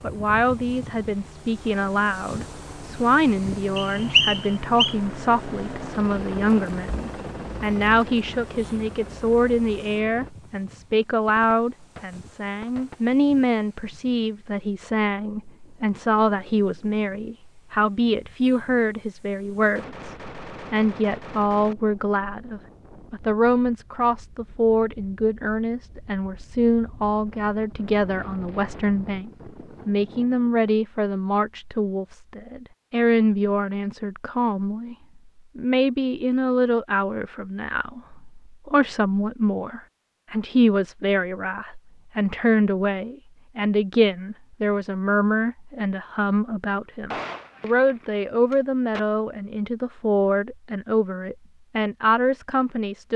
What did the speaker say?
But while these had been speaking aloud, Swinenbjorn had been talking softly to some of the younger men. And now he shook his naked sword in the air, and spake aloud, and sang. Many men perceived that he sang, and saw that he was merry, howbeit few heard his very words, and yet all were glad of it. But the Romans crossed the ford in good earnest, and were soon all gathered together on the western bank, making them ready for the march to Wulfstead. Arinbjorn answered calmly, "Maybe in a little hour from now, or somewhat more." And he was very wrath, and turned away, and again there was a murmur and a hum about him. Rode they over the meadow and into the ford, and over it, and Otter's company stood